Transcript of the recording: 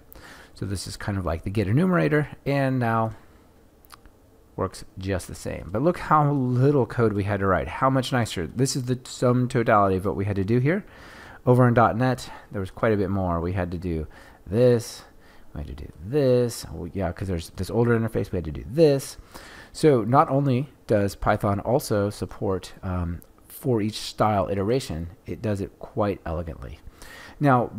So this is kind of like the get enumerator, and now works just the same. But look how little code we had to write. How much nicer. This is the sum totality of what we had to do here. Over in .NET, there was quite a bit more. We had to do this. We had to do this. Well, yeah, because there's this older interface, we had to do this. So not only does Python also support for each style iteration, it does it quite elegantly. Now,